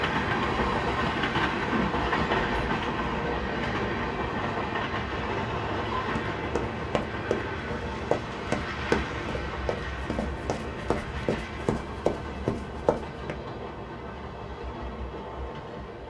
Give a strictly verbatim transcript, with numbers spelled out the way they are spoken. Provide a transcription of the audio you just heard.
(no speech)